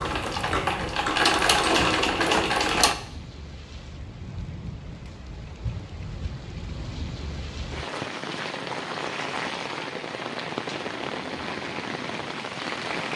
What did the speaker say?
(no speech)